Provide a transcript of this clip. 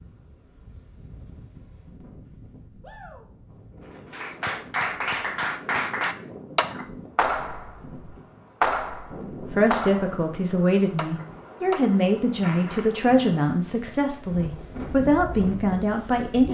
Fresh difficulties awaited me. Claire had made the journey to the treasure mountain successfully, without being found out by anyone.